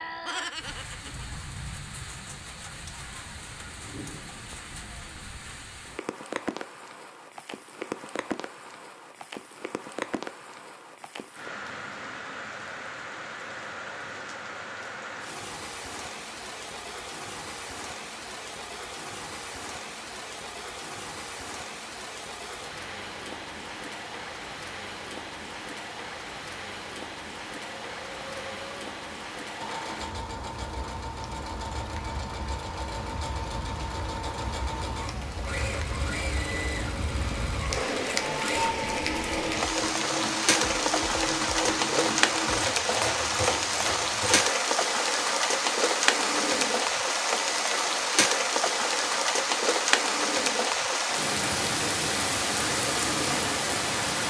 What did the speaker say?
(no speech)